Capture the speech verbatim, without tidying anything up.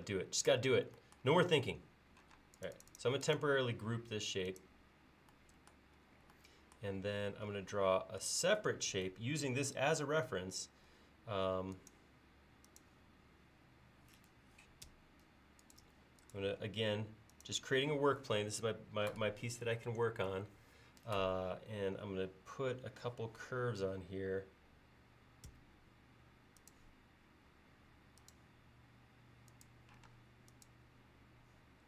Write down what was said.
Do it. Just got to do it. No more thinking. All right. So I'm going to temporarily group this shape. And then I'm going to draw a separate shape using this as a reference. Um, I'm going to, again, just creating a work plane. This is my, my, my piece that I can work on. Uh, and I'm going to put a couple curves on here.